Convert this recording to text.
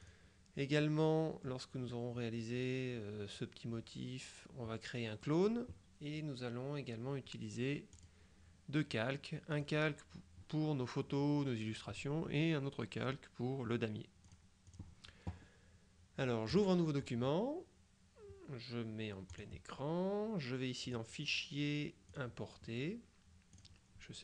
Également, lorsque nous aurons réalisé ce petit motif, on va créer un clone et nous allons également utiliser deux calques, un calque pour nos photos, nos illustrations et un autre calque pour le damier. Alors j'ouvre un nouveau document, je mets en plein écran, je vais ici dans Fichier, Importer,